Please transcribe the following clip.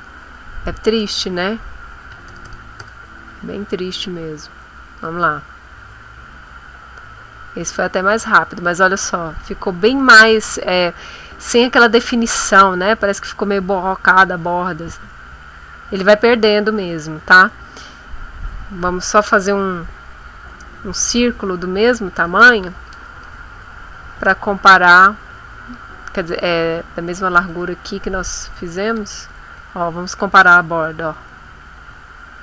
É triste, né? Bem triste mesmo. Vamos lá. Esse foi até mais rápido, mas olha só, ficou bem mais, sem aquela definição, né? Parece que ficou meio borrocada a borda. Ele vai perdendo mesmo, tá? Vamos só fazer um círculo do mesmo tamanho para comparar, quer dizer, da mesma largura aqui que nós fizemos. Ó, vamos comparar a borda, ó.